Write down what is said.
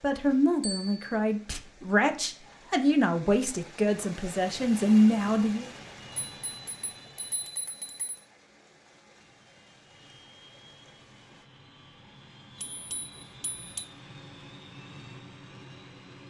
But her mother only cried, "Wretch, have you not wasted goods and possessions, and now do you..."